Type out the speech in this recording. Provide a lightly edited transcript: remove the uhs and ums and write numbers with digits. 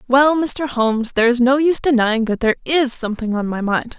Well, Mr. Holmes, there is no use denying that there is something on my mind.